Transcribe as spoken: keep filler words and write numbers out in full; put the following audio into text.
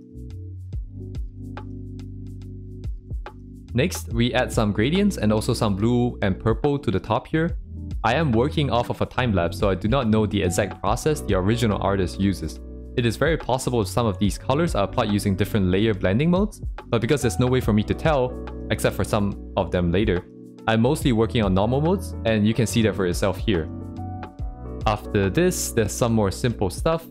Next, we add some gradients and also some blue and purple to the top here. I am working off of a time-lapse, so I do not know the exact process the original artist uses. It is very possible some of these colors are applied using different layer blending modes, but because there's no way for me to tell, except for some of them later, I'm mostly working on normal modes, and you can see that for yourself here. After this, there's some more simple stuff.